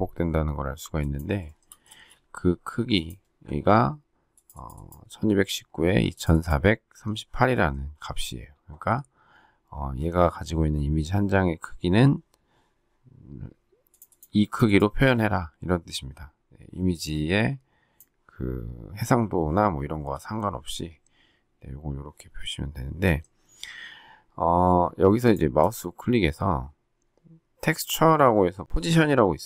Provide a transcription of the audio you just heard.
반복된다는 걸 알 수가 있는데, 그 크기가 1219에 2438이라는 값이에요. 그러니까 얘가 가지고 있는 이미지 한 장의 크기는 이 크기로 표현해라, 이런 뜻입니다. 이미지의 그 해상도나 뭐 이런 거와 상관없이 요걸 이렇게 표시면 되는데, 여기서 이제 마우스 우클릭해서 텍스처라고 해서 포지션이라고 있어요.